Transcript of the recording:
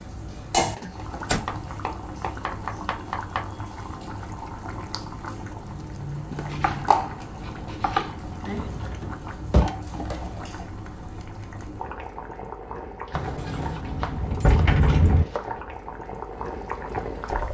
(no speech)